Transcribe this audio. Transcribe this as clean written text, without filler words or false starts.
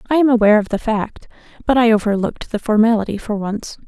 I am aware of the fact, but I overlooked the formality for once.